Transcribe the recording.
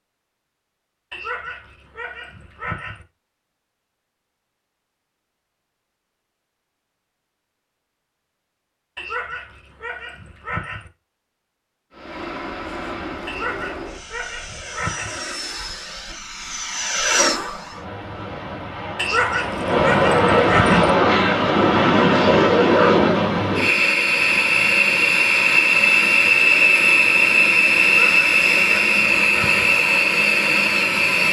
(no speech)